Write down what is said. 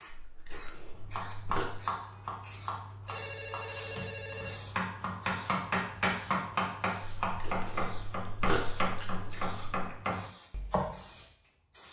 (no speech)